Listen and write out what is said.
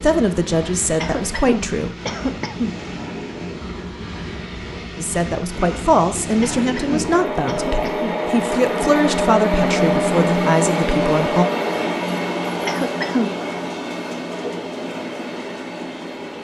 7 of the judges said that was quite true. He said that was quite false, and Mr. Hampton was not bound to pay. He flourished Father Petre before the eyes of the people and all.